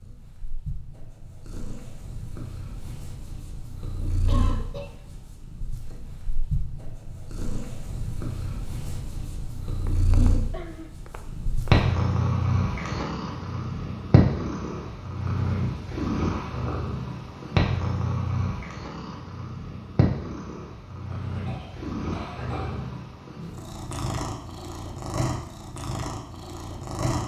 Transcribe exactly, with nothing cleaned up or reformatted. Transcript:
(no speech)